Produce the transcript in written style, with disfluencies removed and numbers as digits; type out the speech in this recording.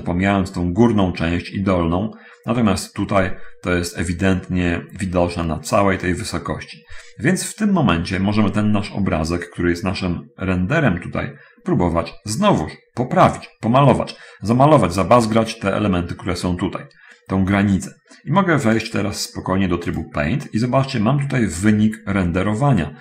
pomijając tą górną część i dolną, natomiast tutaj to jest ewidentnie widoczne na całej tej wysokości. Więc w tym momencie możemy ten nasz obrazek, który jest naszym renderem tutaj, próbować znowuż poprawić, pomalować, zamalować, zabazgrać te elementy, które są tutaj, tą granicę. I mogę wejść teraz spokojnie do trybu Paint i zobaczcie, mam tutaj wynik renderowania.